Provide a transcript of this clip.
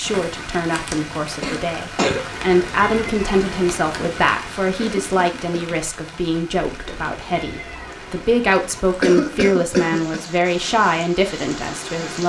sure to turn up in the course of the day, and Adam contented himself with that, for he disliked any risk of being joked about Hetty. The big, outspoken, fearless man was very shy and diffident as to his